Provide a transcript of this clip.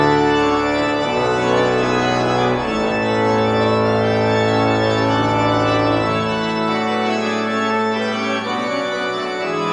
(no speech)